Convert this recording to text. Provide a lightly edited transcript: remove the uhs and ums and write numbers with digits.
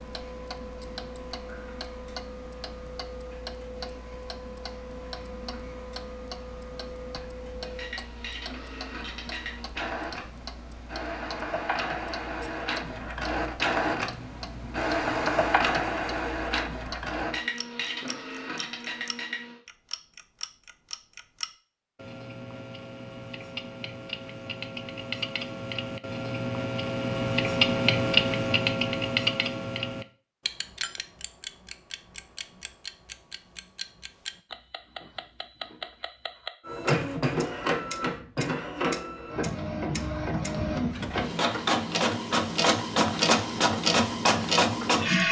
(no speech)